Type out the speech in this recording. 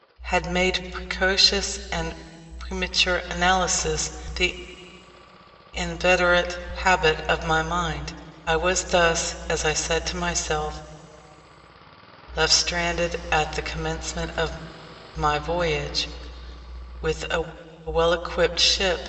had made precocious and premature analysis the inveterate habit of my mind. I was thus, as I said to myself, left stranded at the commencement of my voyage, with a well equipped ship